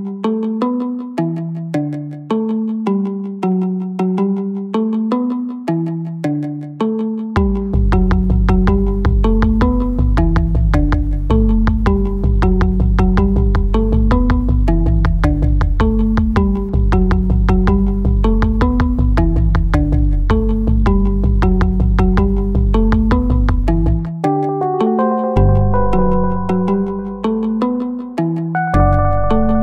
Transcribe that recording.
(no speech)